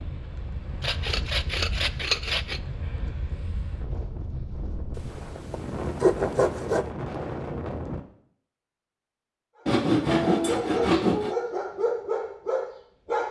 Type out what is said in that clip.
(no speech)